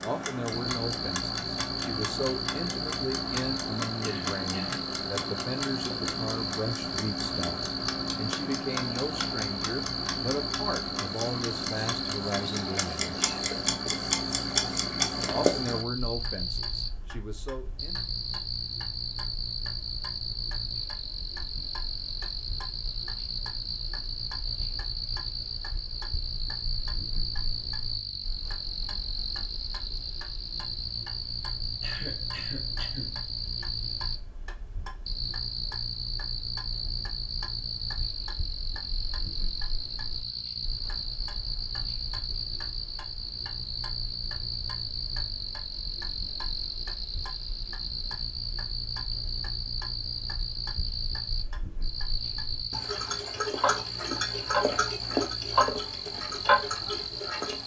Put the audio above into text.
Often there were no fences. She was so intimately in among the grain that the fenders of the car brushed wheat stalks, and she became no stranger, but a part of all this vast horizon behind her. Often there were no fences. She was so